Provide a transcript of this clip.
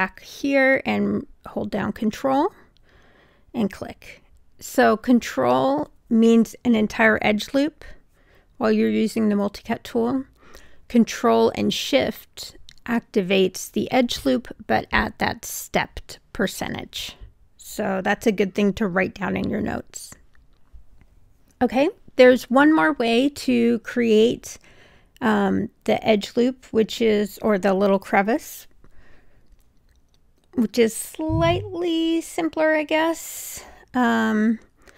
back here and hold down Control and click. So Control means an entire edge loop while you're using the multi-cut tool. Control and Shift activates the edge loop, but at that stepped percentage. So that's a good thing to write down in your notes. Okay, there's one more way to create the edge loop, which is, or the little crevice, which is slightly simpler, I guess.